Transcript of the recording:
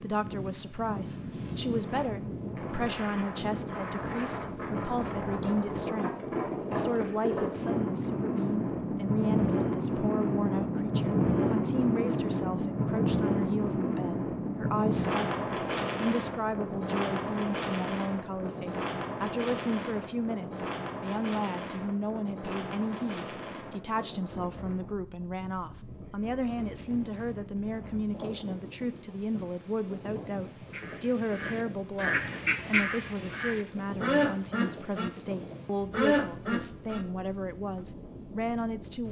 The doctor was surprised. She was better. The pressure on her chest had decreased, her pulse had regained its strength. A sort of life had suddenly supervened and reanimated this poor, worn-out creature. Fantine raised herself and crouched on her heels in the bed. Her eyes sparkled. Indescribable joy beamed from that melancholy face. After listening for a few minutes, a young lad, to whom no one had paid any heed, detached himself from the group and ran off. On the other hand, it seemed to her that the mere communication of the truth to the invalid would, without doubt, deal her a terrible blow, and that this was a serious matter in Fantine's present state. The old vehicle, this thing, whatever it was, ran on its two